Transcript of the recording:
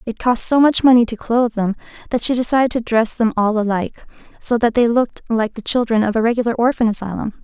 It cost so much money to clothe them that she decided to dress them all alike, so that they looked like the children of a regular orphan asylum.